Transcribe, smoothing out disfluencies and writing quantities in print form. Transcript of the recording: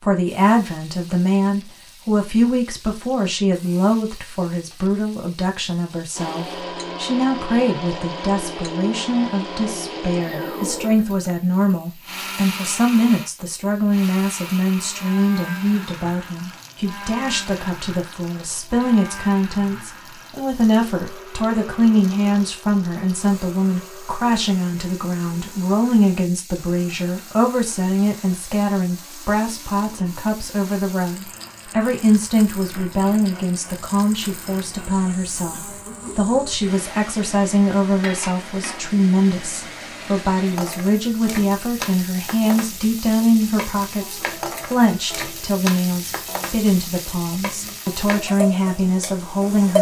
for the advent of the man who a few weeks before she had loathed for his brutal abduction of herself, she now prayed with the desperation of despair. His strength was abnormal, and for some minutes the struggling mass of men streamed and heaved about him. He dashed the cup to the floor, spilling its contents, and with an effort tore the clinging hands from her and sent the woman crashing onto the ground, rolling against the brazier, oversetting it and scattering brass pots and cups over the rug. Every instinct was rebelling against the calm she forced upon herself. The hold she was exercising over herself was tremendous. Her body was rigid with the effort, and her hands, deep down in her pockets, clenched till the nails bit into the palms. The torturing happiness of holding her